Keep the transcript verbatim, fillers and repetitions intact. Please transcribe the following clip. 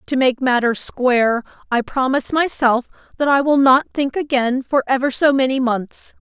To make matters square, I promise myself that I will not think again for ever so many months.